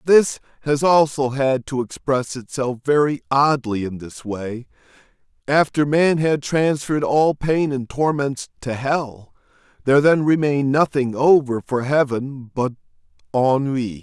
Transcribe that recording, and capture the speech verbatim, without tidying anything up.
This has also had to express itself very oddly in this way. After man had transferred all pain and torments to hell, there then remained nothing over for heaven but ennui.